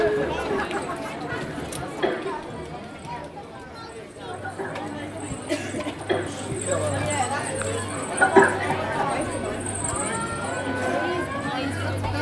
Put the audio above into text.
(no speech)